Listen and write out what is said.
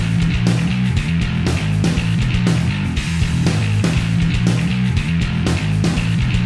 (no speech)